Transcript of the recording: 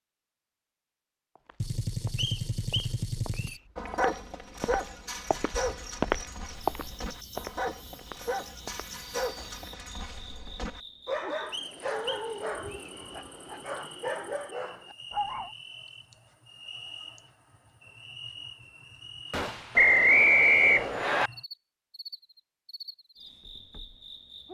(no speech)